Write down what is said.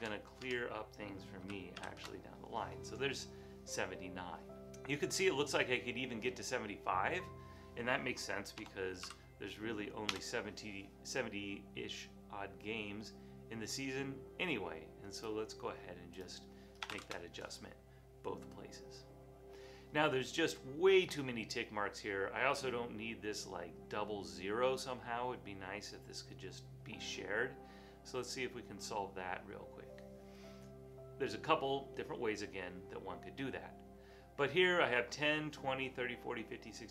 going to clear up things for me actually down the line. So there's 79. You can see it looks like I could even get to 75, and that makes sense because there's really only 70-ish odd games in the season anyway. And so let's go ahead and just make that adjustment both places. Now there's just way too many tick marks here. I also don't need this like double zero somehow. It'd be nice if this could just be shared. So let's see if we can solve that real quick. There's a couple different ways again that one could do that. But here I have 10, 20, 30, 40, 50, 60,